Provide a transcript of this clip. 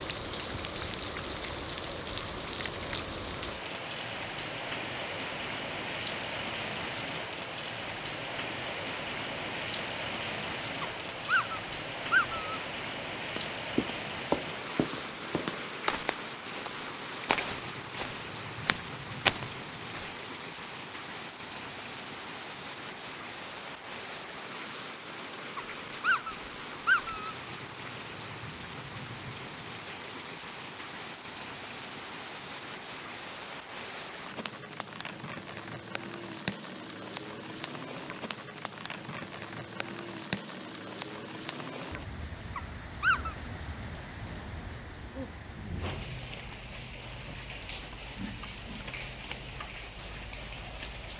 (no speech)